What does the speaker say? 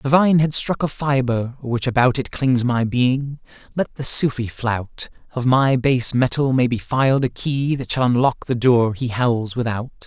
Vine had struck a fibre which about it clings my being. Let the Sufi flout. Of my base metal may be filed a key that shall unlock the door he howls without.